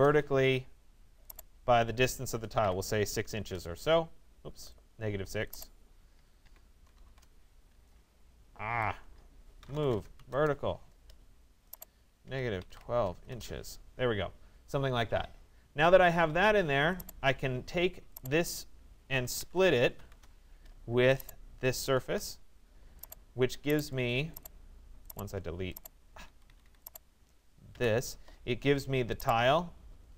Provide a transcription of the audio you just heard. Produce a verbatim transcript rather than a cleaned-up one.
vertically by the distance of the tile. We'll say six inches or so. Oops, negative six. Ah, move, vertical, negative twelve inches. There we go, something like that. Now that I have that in there, I can take this and split it with this surface, which gives me, once I delete this, it gives me the tile